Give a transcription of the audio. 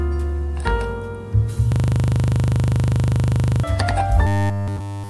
(no speech)